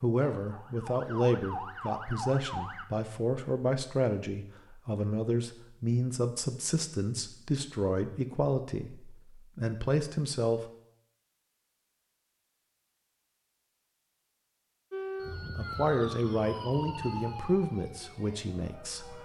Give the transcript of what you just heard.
Whoever, without labor, got possession, by force or by strategy, of another's means of subsistence, destroyed equality, and placed himself acquires a right only to the improvements which he makes.